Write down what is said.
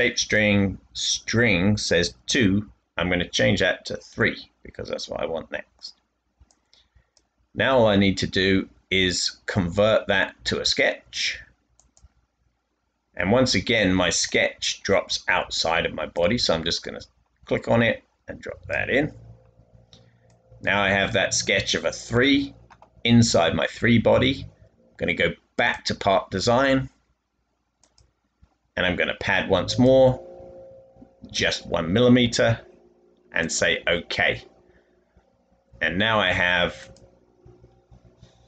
date string says 2, I'm going to change that to 3 because that's what I want next. Now all I need to do is convert that to a sketch. And once again, my sketch drops outside of my body, so I'm just going to click on it and drop that in. Now I have that sketch of a 3 inside my 3 body. I'm going to go back to part design, and I'm going to pad once more, just 1 millimeter, and say OK. And now I have